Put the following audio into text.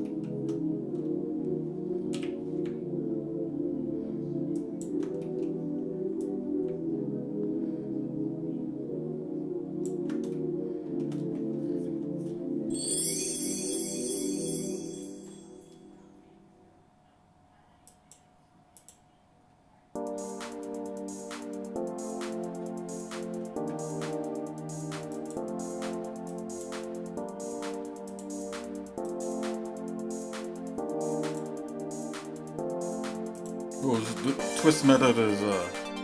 Twist method is